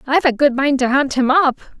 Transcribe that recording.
I've a good mind to hunt him up.